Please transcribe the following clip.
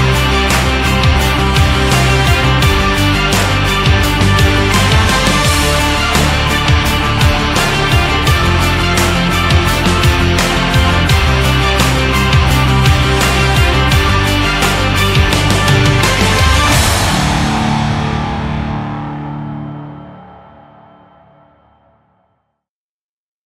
(no speech)